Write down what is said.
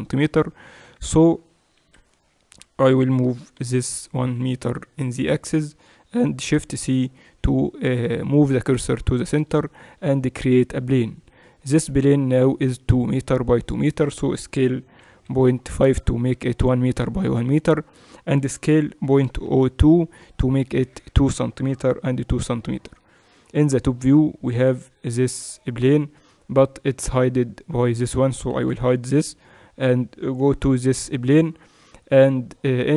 centimeter. So I will move this 1 meter in the axis and Shift C to move the cursor to the center and create a plane. This plane now is 2 meter by 2 meter, so scale 0.5 to make it 1 meter by 1 meter, and scale 0.02 to make it 2 centimeter and 2 centimeter. In the top view we have this plane, but it's hidden by this one, so I will hide this and go to this plane, and